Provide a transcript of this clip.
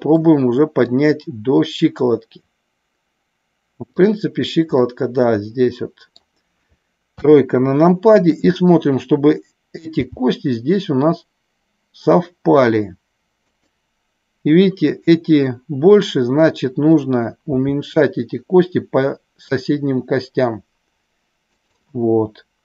Пробуем уже поднять до щиколотки. В принципе, щиколотка, да, здесь вот тройка на нампаде. И смотрим, чтобы эти кости здесь у нас совпали. И видите, эти больше, значит, нужно уменьшать эти кости по соседним костям. Вот.